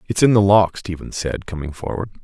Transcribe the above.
"It's in the lock," Stephen said, coming forward.